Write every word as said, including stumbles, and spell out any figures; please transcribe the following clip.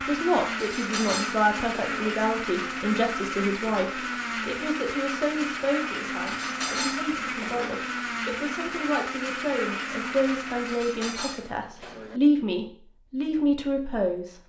was not that he did not desire perfect legality and justice to his wife. It was that he was so indisposed at the time that he hated to be bothered. It was something like the refrain of Gray's Scandinavian prophetess, "Leave me, leave me to repose."